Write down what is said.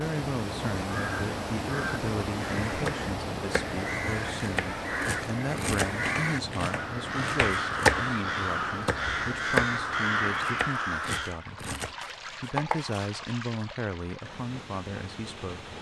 very well discern that the irritability and impatience of this speech were assumed, and that Bren, in his heart, was rejoiced at any interruption which promised to engage the attention of his daughter. He bent his eyes involuntarily upon the father as he spoke,